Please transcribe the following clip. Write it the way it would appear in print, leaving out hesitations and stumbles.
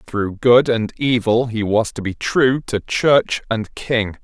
Through good and evil he was to be true to church and king.